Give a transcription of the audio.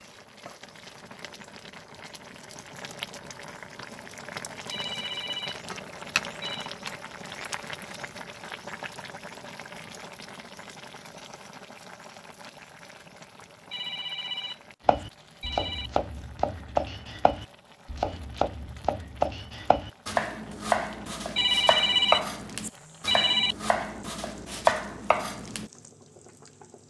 (no speech)